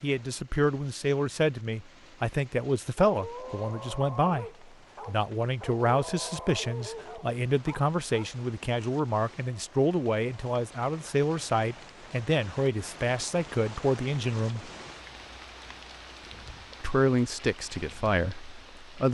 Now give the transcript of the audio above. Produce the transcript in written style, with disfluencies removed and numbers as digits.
He had disappeared when the sailor said to me, "I think that was the fellow, the one that just went by." Not wanting to arouse his suspicions, I ended the conversation with a casual remark and then strolled away until I was out of the sailor's sight, and then hurried as fast as I could toward the engine room. Twirling sticks to get fire.